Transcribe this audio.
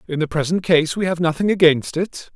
In the present case, we have nothing against it.